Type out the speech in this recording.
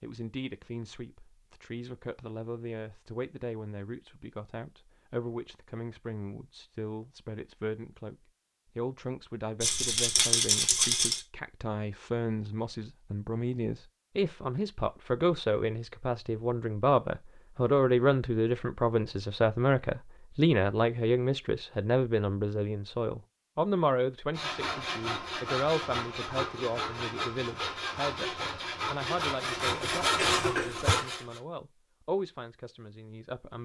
It was indeed a clean sweep. The trees were cut to the level of the earth, to wait the day when their roots would be got out, over which the coming spring would still spread its verdant cloak. The old trunks were divested of their clothing of creepers, cacti, ferns, mosses, and bromelias. If, on his part, Fragoso, in his capacity of wandering barber, had already run through the different provinces of South America, Lina, like her young mistress, had never been on Brazilian soil. On the morrow, the 26th of June, the Garel family prepared to go off and visit the village, and I hardly like to say a doctor, because the receptionist Manuel always finds customers in these upper